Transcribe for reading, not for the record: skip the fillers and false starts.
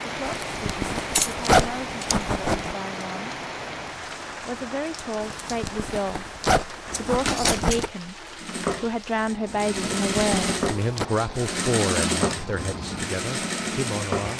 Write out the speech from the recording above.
was a very tall, stately girl, the daughter of a deacon, who had drowned her baby in a well. Seeing him grapple for and knock their heads together, Timonoa